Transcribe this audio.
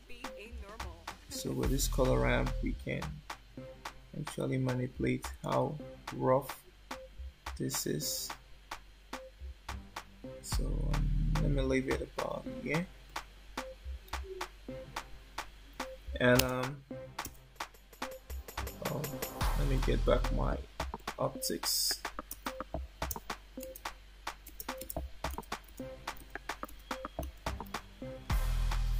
So with this color ramp we can actually manipulate how rough this is. So let me leave it about here. And let me get back my optics.